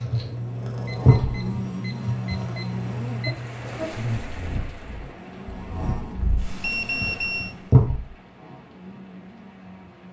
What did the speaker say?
(no speech)